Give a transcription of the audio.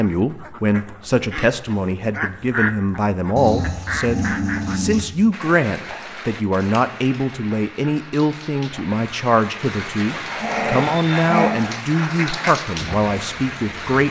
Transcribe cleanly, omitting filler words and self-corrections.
Samuel, when such a testimony had been given him by them all, said, "Since you grant that you are not able to lay any ill thing to my charge hitherto, come on now, and do you hearken while I speak with great